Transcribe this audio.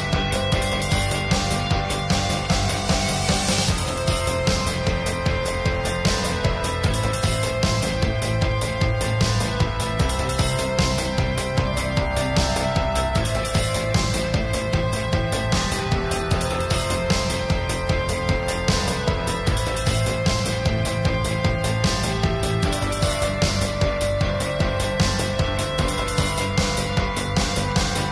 (no speech)